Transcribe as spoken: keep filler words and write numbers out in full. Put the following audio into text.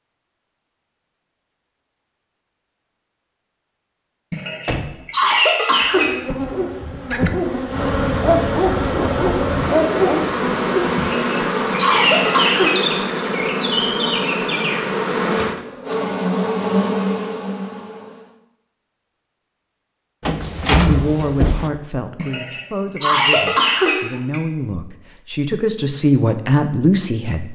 We wore with heartfelt grief clothes of our visit, with a knowing look. She took us to see what Aunt Lucy had